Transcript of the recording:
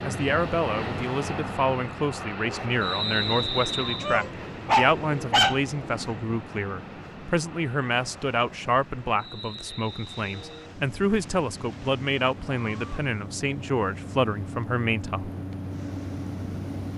As the Arabella, with the Elizabeth following closely, raced nearer on their northwesterly track, the outlines of the blazing vessel grew clearer. Presently her mast stood out sharp and black above the smoke and flames, and through his telescope Blood made out plainly the pennon of St. George fluttering from her maintop.